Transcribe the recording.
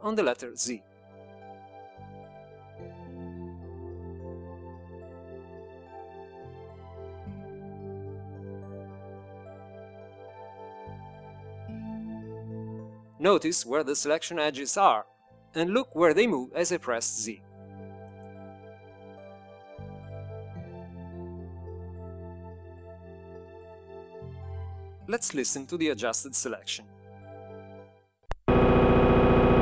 on the letter Z. Notice where the selection edges are, and look where they move as I press Z. Let's listen to the adjusted selection.